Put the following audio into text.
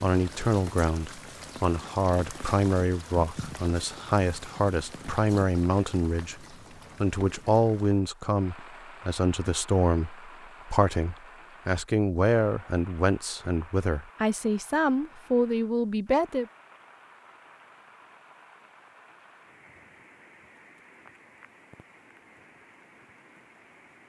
on an eternal ground, on hard primary rock, on this highest, hardest primary mountain ridge, unto which all winds come, as unto the storm, parting, asking where and whence and whither. I say some, for they will be better.